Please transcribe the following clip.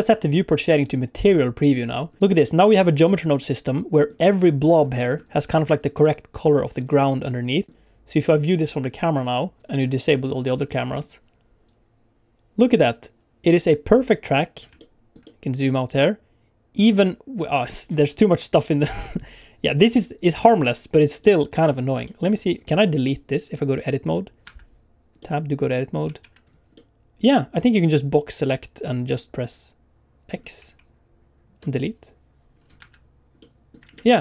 Set the viewport shading to material preview now. Look at this. Now we have a geometry node system where every blob here has kind of like the correct color of the ground underneath. So if I view this from the camera now and you disable all the other cameras, look at that. It is a perfect track. You can zoom out here. Even there's too much stuff in the yeah, this is harmless, but it's still kind of annoying. Let me see. Can I delete this if I go to edit mode? Tab to go to edit mode. Yeah, I think you can just box select and just press X and delete.